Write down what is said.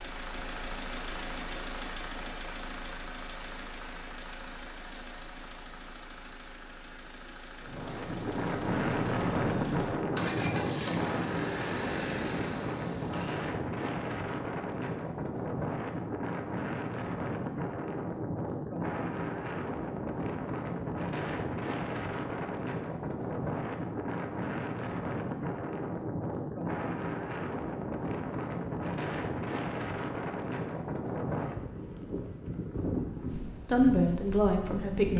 sunburnt and glowing from her picnic.